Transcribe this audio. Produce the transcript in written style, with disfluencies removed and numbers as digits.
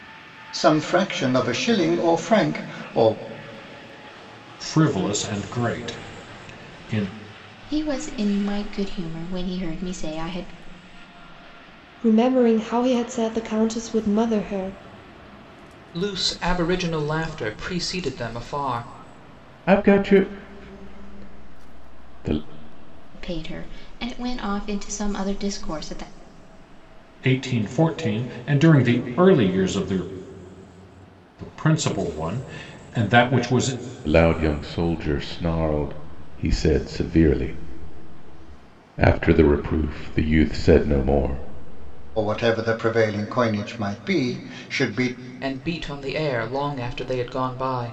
Some fraction of a shilling or franc or... Frivolous and great. He was in my good humour when he heard me say I had... Remembering how he had said the Countess would mother her. Loose aboriginal laughter preceded them afar. I've got you. Paid her, and it went off into some other discourse at that 1814, and during the early years of the principal one, and that which was... The loud young soldier snarled. He said severely. After the reproof, the youth said no more. Or whatever the prevailing coinage might be, should be... And beat on the air long after they had gone by.